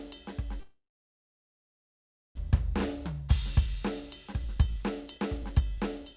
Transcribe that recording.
(no speech)